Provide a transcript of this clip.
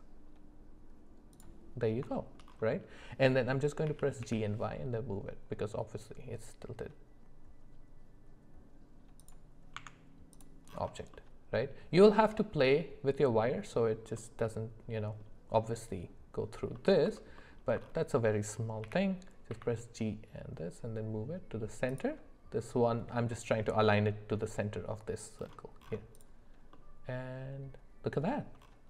There you go, right? And then I'm just going to press G and Y and then move it, because obviously it's tilted object, right? You'll have to play with your wire so it just doesn't, obviously go through this, but that's a very small thing. Just press G and this and then move it to the center. This one, I'm just trying to align it to the center of this circle here. And look at that.